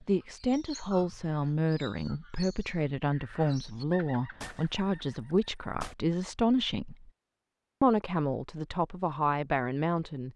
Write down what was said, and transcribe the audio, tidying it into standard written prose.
The extent of wholesale murdering perpetrated under forms of law on charges of witchcraft is astonishing. On a camel to the top of a high barren mountain,